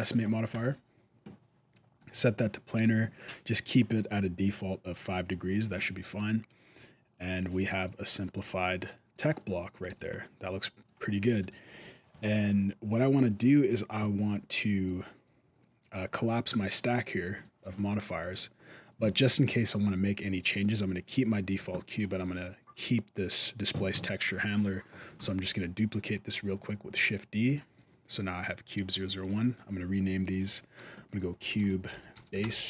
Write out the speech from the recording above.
estimate modifier. Set that to planar. Just keep it at a default of 5 degrees. That should be fine. And we have a simplified tech block right there. That looks pretty good. And what I want to do is I want to collapse my stack here of modifiers. But just in case I want to make any changes, I'm going to keep my default cube, but I'm going to keep this displace texture handler. So I'm just going to duplicate this real quick with Shift D. So now I have cube 001. I'm going to rename these. I'm going to go cube base